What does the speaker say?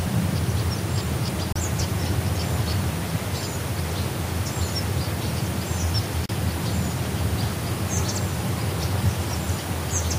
(no speech)